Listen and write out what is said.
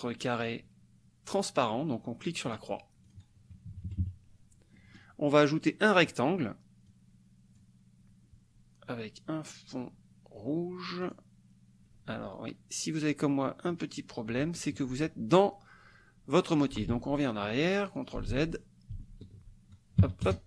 carré transparent, donc on clique sur la croix. On va ajouter un rectangle avec un fond rouge. Alors oui, si vous avez comme moi un petit problème, c'est que vous êtes dans votre motif. Donc on revient en arrière, CTRL Z, hop, hop,